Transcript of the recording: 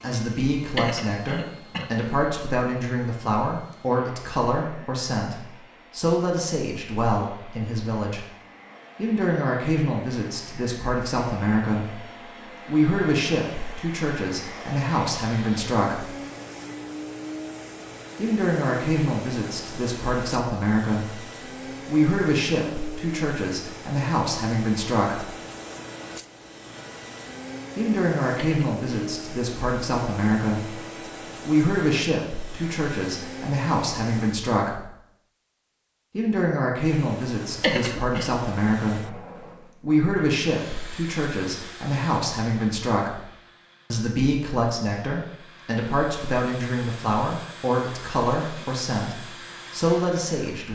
as the bee collects nectar and departs without injuring the flower, or its colour or scent, so let a sage dwell in his village. Even during our occasional visits to this part of South America, we heard of a ship, 2 churches, and a house having been struck. Even during our occasional visits to this part of South America, we heard of a ship, 2 churches, and a house having been struck. Even during our occasional visits to this part of South America, we heard of a ship, 2 churches, and a house having been struck. Even during our occasional visits to this part of South America, we heard of a ship, 2 churches, and a house having been struck. As the bee collects nectar and departs without injuring the flower, or its colour or scent, so let a sage